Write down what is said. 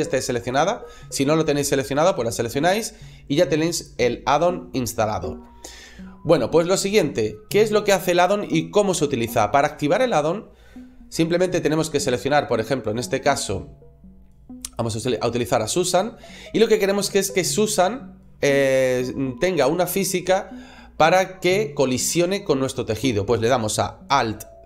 esté seleccionada. Si no lo tenéis seleccionado, pues la seleccionáis y ya tenéis el add-on instalado. Bueno, pues lo siguiente, ¿qué es lo que hace el add-on y cómo se utiliza? Para activar el add-on, simplemente tenemos que seleccionar, por ejemplo, en este caso, vamos a utilizar a Susan, y lo que queremos es que Susan tenga una física para que colisione con nuestro tejido. Pues le damos a Alt